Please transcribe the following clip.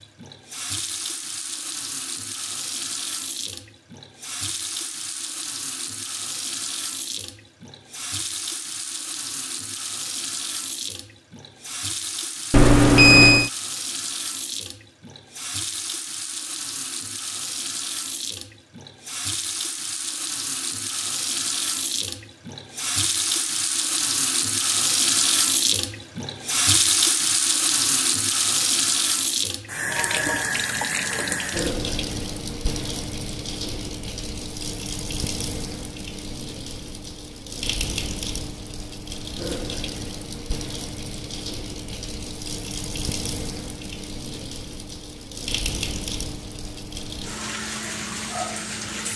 (no speech)